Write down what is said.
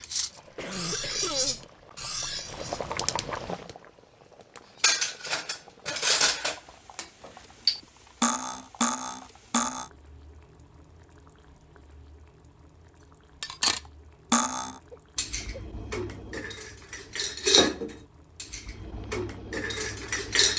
(no speech)